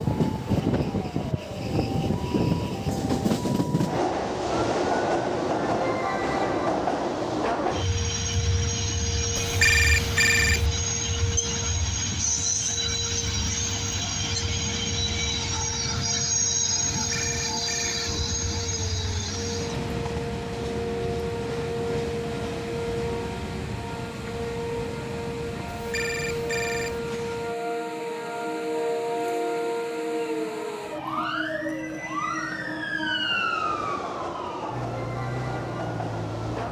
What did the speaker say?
(no speech)